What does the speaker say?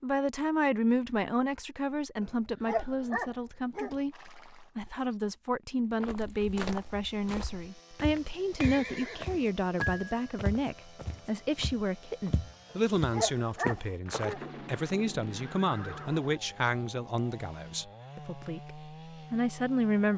By the time I had removed my own extra covers and plumped up my pillows and settled comfortably, I thought of those 14 bundled-up babies in the fresh air nursery. I am pained to note that you carry your daughter by the back of her neck, as if she were a kitten. The little man soon after appeared and said, "Everything is done as you commanded, and the witch hangs on the gallows." And I suddenly remembered